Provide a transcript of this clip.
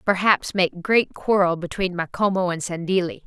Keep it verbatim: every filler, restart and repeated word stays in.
perhaps make great quarrel between Makomo and Sandili.